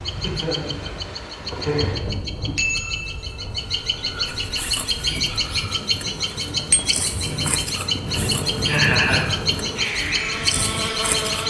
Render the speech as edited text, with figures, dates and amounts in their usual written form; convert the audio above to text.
(no speech)